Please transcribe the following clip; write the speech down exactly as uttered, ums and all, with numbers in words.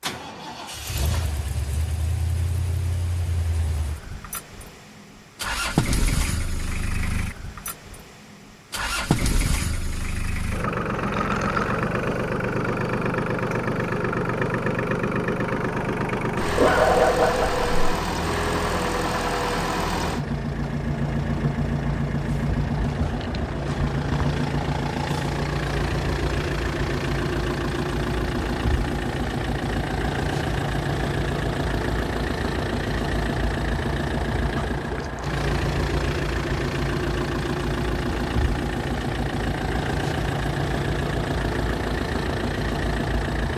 (no speech)